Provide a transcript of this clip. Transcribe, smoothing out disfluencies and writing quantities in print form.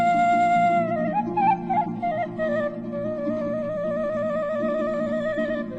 (no speech)